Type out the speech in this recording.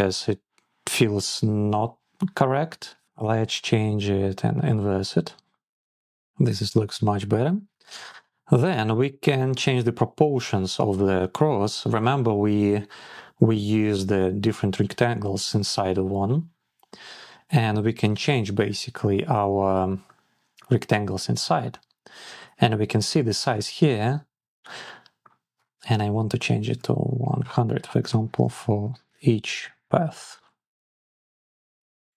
as it feels not correct. Let's change it and inverse it. This looks much better. Then we can change the proportions of the cross. Remember, we use the different rectangles inside of one, and we can change basically our rectangles inside. And we can see the size here, and I want to change it to 100, for example, for each path.